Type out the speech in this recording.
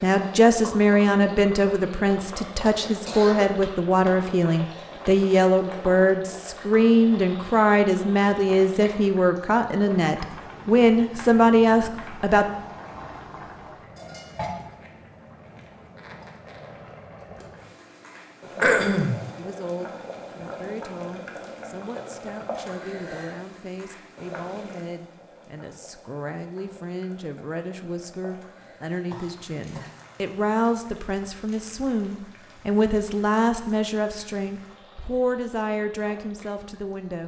Now, just as Mariana bent over the prince to touch his forehead with the water of healing, the yellow bird screamed and cried as madly as if he were caught in a net. When somebody asked about he was old, not very tall, somewhat stout and chubby, with a round face, a bald head, and a scraggly fringe of reddish whisker underneath his chin. It roused the prince from his swoon, and with his last measure of strength, poor Desire dragged himself to the window.